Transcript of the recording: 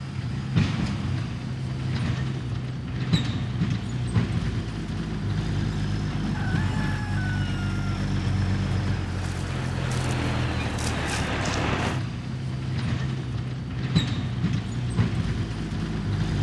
(no speech)